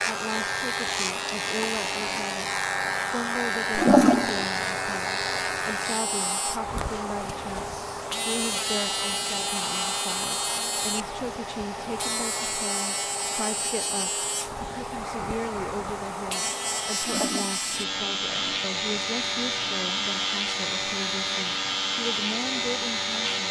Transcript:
At last Tokuchi, as ill luck would have it, stumbled against the game of him, and sobbing, profiting by the chance, drew his dirk and stabbed him in the side. And as Tokuchi, taken by surprise, tried to get up, he cut him severely over the head, until at last he fell dead. Though he was less useful than Kasa or Kurobushi, he was a man good in passion.